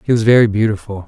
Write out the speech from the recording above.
He was very beautiful.